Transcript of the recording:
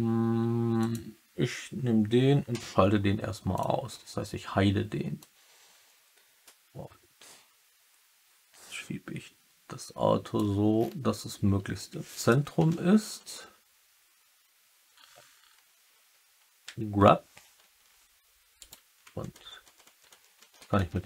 Ich nehme den und schalte den erstmal aus. Das heißt, ich heile den. Jetzt schiebe ich das Auto so, dass es möglichst im Zentrum ist. Grab. Und kann ich mit